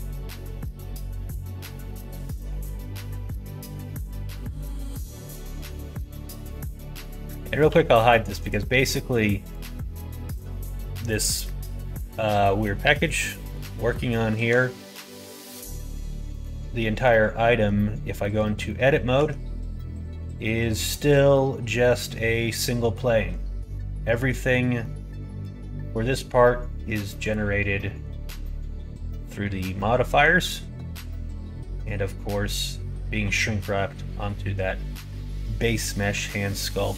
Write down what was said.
And real quick, I'll hide this because basically this weird package working on here, the entire item, if I go into edit mode, is still just a single plane. Everything for this part is generated through the modifiers, and of course being shrink wrapped onto that base mesh hand sculpt.